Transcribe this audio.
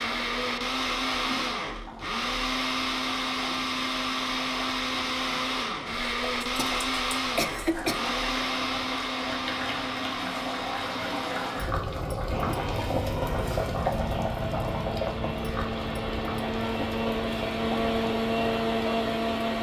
(no speech)